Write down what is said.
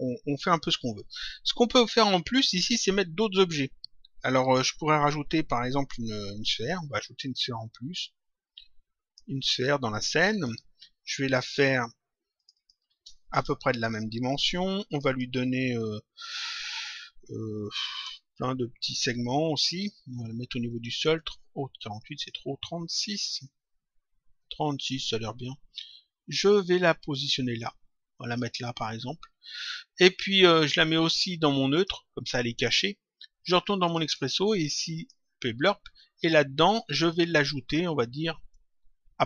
on fait un peu ce qu'on veut. Ce qu'on peut faire en plus ici, c'est mettre d'autres objets. Alors je pourrais rajouter par exemple une sphère. On va ajouter une sphère en plus. Une sphère dans la scène. Je vais la faire à peu près de la même dimension. On va lui donner plein de petits segments aussi. On va le mettre au niveau du sol. Oh, 48 c'est trop. 36. 36 ça a l'air bien. Je vais la positionner là. On va la mettre là par exemple. Et puis je la mets aussi dans mon neutre. Comme ça elle est cachée. Je retourne dans mon Expresso et ici je fais blurp. Et là-dedans je vais l'ajouter, on va dire